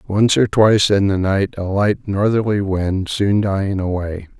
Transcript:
Once or twice in the night, a light northerly wind soon dying away.